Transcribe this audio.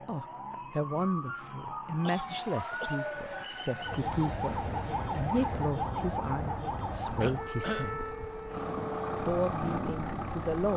Oh, they're wonderful and matchless people, said Kutuzov, and he closed his eyes and swayed his head. Before leaping to the load,